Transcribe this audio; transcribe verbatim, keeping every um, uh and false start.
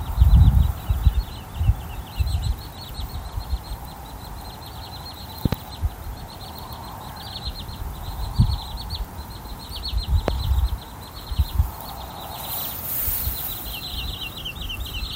(no speech)